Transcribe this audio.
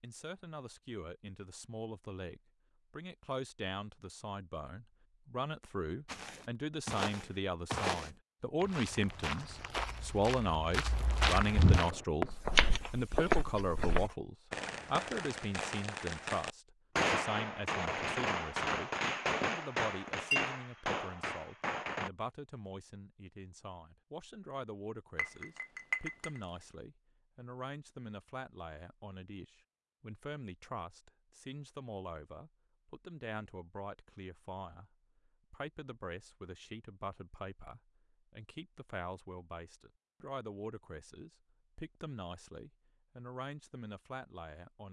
Insert another skewer into the small of the leg. Bring it close down to the side bone, run it through, and do the same to the other side. The ordinary symptoms, swollen eyes, running at the nostrils, and the purple colour of the wattles, after it has been singed and trussed, the same as in the preceding recipe, put into the body a seasoning of pepper and salt, and the butter to moisten it inside. Wash and dry the watercresses, pick them nicely, and arrange them in a flat layer on a dish. When firmly trussed, singe them all over, put them down to a bright clear fire, paper the breasts with a sheet of buttered paper, and keep the fowls well basted. Dry the watercresses, pick them nicely, and arrange them in a flat layer on